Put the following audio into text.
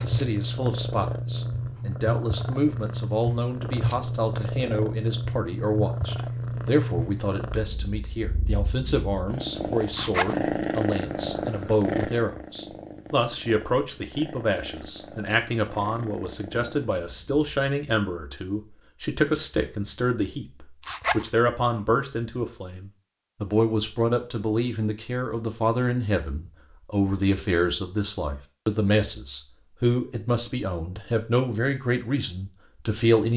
The city is full of spies, and doubtless the movements of all known to be hostile to Hanno and his party are watched. Therefore, we thought it best to meet here. The offensive arms were a sword, a lance, and a bow with arrows. Thus she approached the heap of ashes, and acting upon what was suggested by a still-shining ember or two, she took a stick and stirred the heap, which thereupon burst into a flame. The boy was brought up to believe in the care of the Father in heaven over the affairs of this life. But the masses, who, it must be owned, have no very great reason to feel any